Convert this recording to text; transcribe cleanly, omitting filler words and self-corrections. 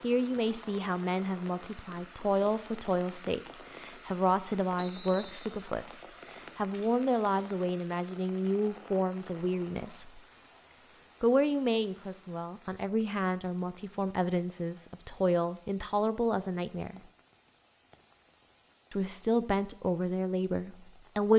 Here you may see how men have multiplied toil for toil's sake, have wrought to devise work superfluous, have worn their lives away in imagining new forms of weariness. Go where you may in Clerkenwell, on every hand are multiform evidences of toil, intolerable as a nightmare. 'Twas still bent over their labor, and would